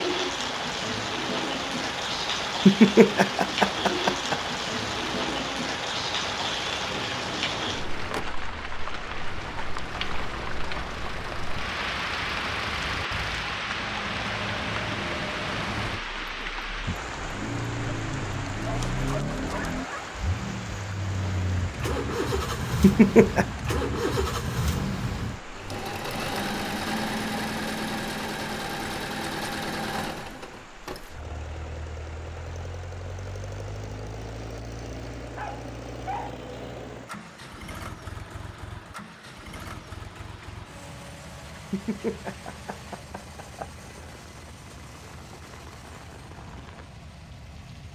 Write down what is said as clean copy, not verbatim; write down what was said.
(no speech)